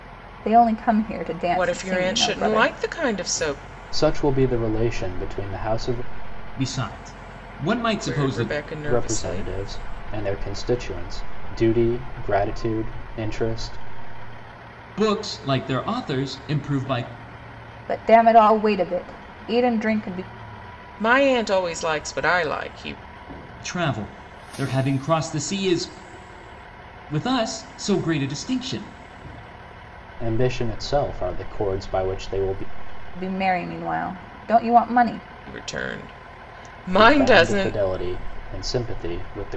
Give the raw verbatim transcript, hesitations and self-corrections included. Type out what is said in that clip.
They only come here to dance. What if your aunt shouldn't brother. like the kind of soap? Such will be the relation between the House of... Besides, one might suppose that representatives and their constituents, duty, gratitude, interest... Books, like their authors, improve by... But damn it all, wait a bit. Eat and drink and be... My aunt always likes what I like, you... Travel. Their having crossed the sea is, with us, so great a distinction. Ambition itself are the cords by which they will be... Be merry meanwhile. Don't you want money? Returned. Mine doesn't. Fidelity and sympathy with the